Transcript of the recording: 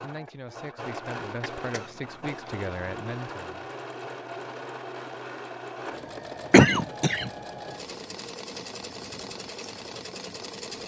In 1906, we spent the best part of 6 weeks together at Menton.